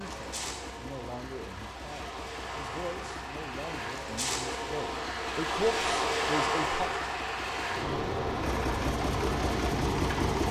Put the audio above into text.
no longer in his body. His voice no longer in his throat. A corpse is a puppet.